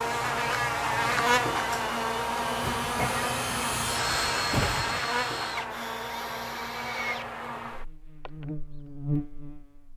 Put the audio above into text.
(no speech)